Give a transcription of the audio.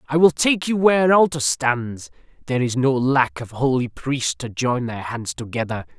I will take you where an altar stands. There is no lack of holy priests to join their hands together